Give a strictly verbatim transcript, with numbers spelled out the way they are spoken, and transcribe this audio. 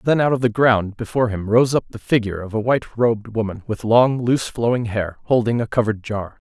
Then out of the ground before him rose up the figure of a white-robed woman with long, loose-flowing hair, holding a covered jar.